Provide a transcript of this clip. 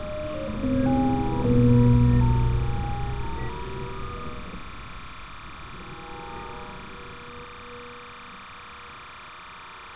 (no speech)